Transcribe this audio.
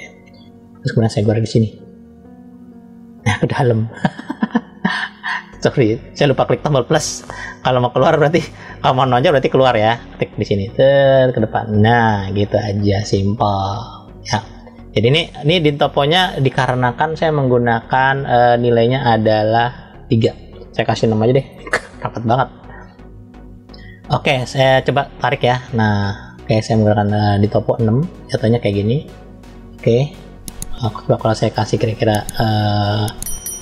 Terus kemudian saya goreng di sini. Nah, ke dalam. Sorry, saya lupa klik tombol plus. Kalau mau keluar berarti, kalau mau nonjol berarti keluar ya. Klik di sini, ke depan. Nah, gitu aja, simple. Ya. Jadi ini di toponya dikarenakan saya menggunakan nilainya adalah 3. Saya kasih 6 aja deh. Rapat banget. Oke, saya coba tarik ya. Nah, oke, saya menggunakan di topo 6. Jatuhnya kayak gini. Oke. Coba kalau saya kasih kira-kira